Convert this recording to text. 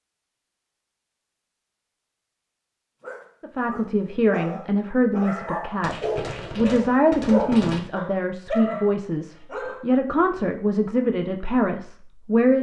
The faculty of hearing, and have heard the music of cats, would desire the continuance of their sweet voices, yet a concert was exhibited at Paris, wherein